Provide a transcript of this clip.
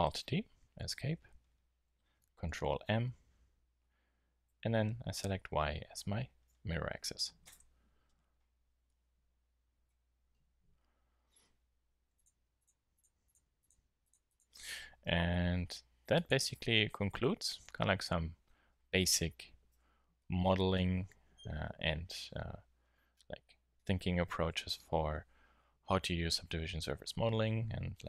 Alt-T, escape, Control-M, and then I select Y as my mirror axis. And that basically concludes kind of like some basic modeling and like thinking approaches for how to use subdivision surface modeling and